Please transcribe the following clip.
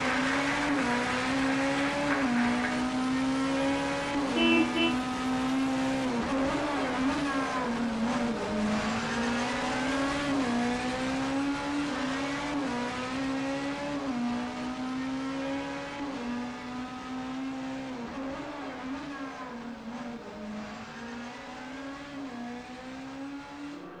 (no speech)